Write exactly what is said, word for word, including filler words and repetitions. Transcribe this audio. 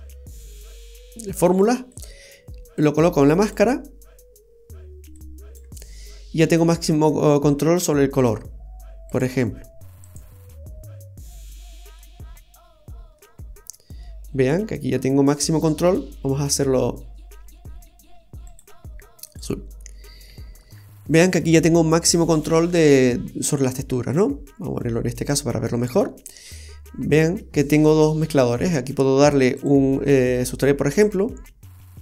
fórmulas, lo coloco en la máscara y ya tengo máximo control sobre el color, por ejemplo. Vean que aquí ya tengo máximo control. Vamos a hacerlo azul. Vean que aquí ya tengo máximo control de, sobre las texturas, ¿no? Vamos a ponerlo en este caso para verlo mejor. Vean que tengo dos mezcladores. Aquí puedo darle un eh, sustraer, por ejemplo.